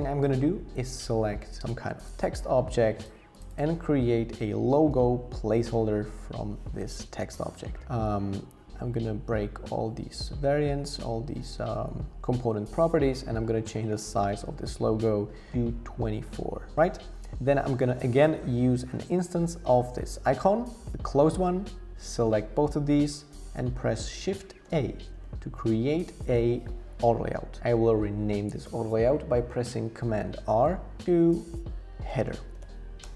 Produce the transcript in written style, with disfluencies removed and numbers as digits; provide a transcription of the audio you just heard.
I'm gonna do is select some kind of text object and create a logo placeholder from this text object. I'm gonna break all these variants, all these component properties, and I'm gonna change the size of this logo to 24, right? Then I'm gonna again use an instance of this icon, the closed one, select both of these and press Shift A to create a auto layout. I will rename this auto layout by pressing Command R to header.